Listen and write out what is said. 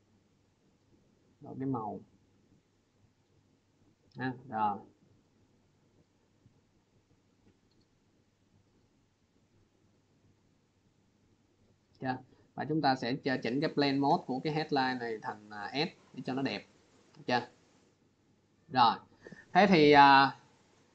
đổi cái màu ha. Rồi và chúng ta sẽ chỉnh cái blend mode của cái headline này thành S để cho nó đẹp. Được chưa? Rồi thế thì